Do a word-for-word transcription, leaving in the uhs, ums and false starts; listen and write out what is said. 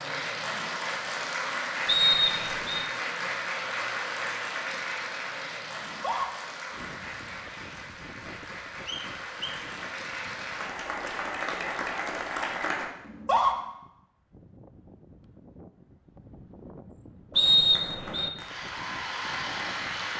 (no speech)